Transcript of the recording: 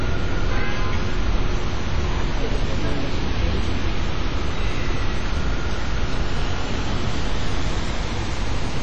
(no speech)